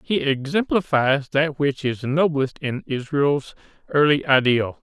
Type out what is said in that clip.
He exemplifies that which is noblest in Israel's early ideal.